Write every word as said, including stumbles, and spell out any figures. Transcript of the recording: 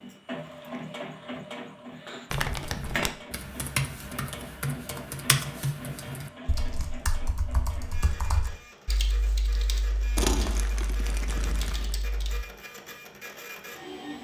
(no speech)